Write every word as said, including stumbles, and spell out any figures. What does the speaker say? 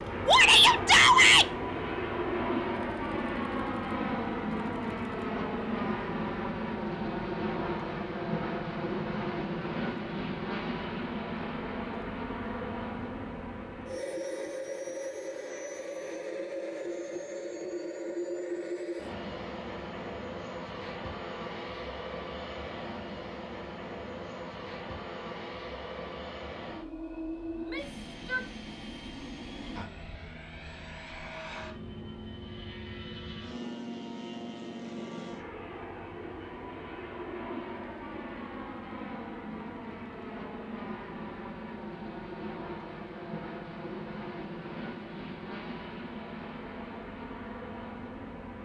What are you doing?